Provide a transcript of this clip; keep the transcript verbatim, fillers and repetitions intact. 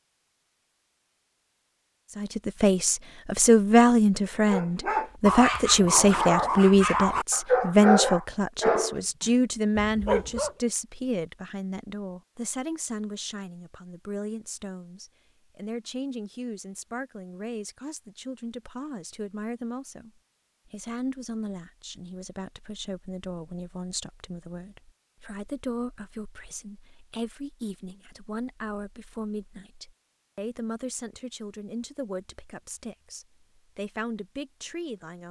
Sighted the face of so valiant a friend. The fact that she was safely out of Louise Adet's vengeful clutches was due to the man who had just disappeared behind that door. The setting sun was shining upon the brilliant stones, and their changing hues and sparkling rays caused the children to pause to admire them also. His hand was on the latch, and he was about to push open the door when Yvonne stopped him with a word. "Try the door of your prison every evening at one hour before midnight." The mother sent her children into the wood to pick up sticks. They found a big tree lying